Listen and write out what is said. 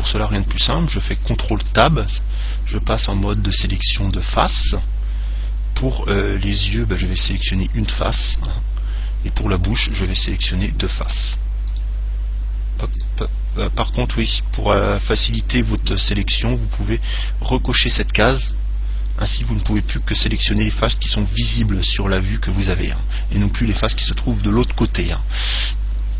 Pour cela, rien de plus simple, je fais CTRL Tab, je passe en mode de sélection de face. Pour les yeux, je vais sélectionner une face, et pour la bouche, je vais sélectionner 2 faces. Hop. Par contre, oui, pour faciliter votre sélection, vous pouvez recocher cette case. Ainsi, vous ne pouvez plus que sélectionner les faces qui sont visibles sur la vue que vous avez, et non plus les faces qui se trouvent de l'autre côté.